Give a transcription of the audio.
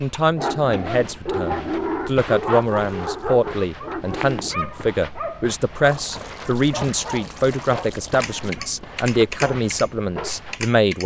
From time to time heads returned to look at Romoran's portly and handsome figure, which the press, the Regent Street photographic establishments, and the Academy supplements had made